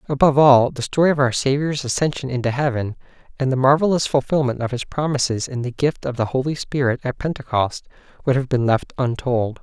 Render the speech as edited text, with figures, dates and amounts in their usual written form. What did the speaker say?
Above all, the story of our Savior's ascension into heaven and the marvelous fulfillment of his promises in the gift of the Holy Spirit at Pentecost would have been left untold.